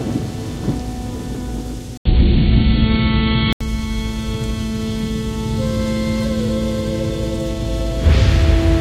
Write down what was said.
(no speech)